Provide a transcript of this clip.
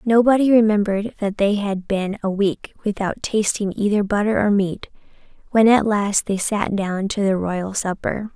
Nobody remembered that they had been a week without tasting either butter or meat, when at last they sat down to the royal supper.